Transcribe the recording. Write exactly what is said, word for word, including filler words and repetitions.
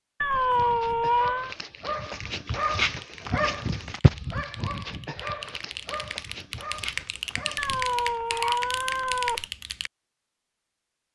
(no speech)